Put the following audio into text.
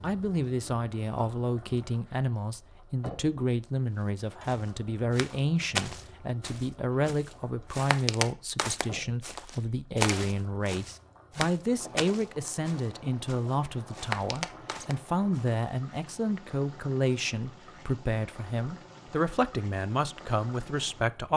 I believe this idea of locating animals in the 2 great luminaries of heaven to be very ancient and to be a relic of a primeval superstition of the Aryan race. By this, Eric ascended into a loft of the tower and found there an excellent cold collation prepared for him. The reflecting man must come with respect to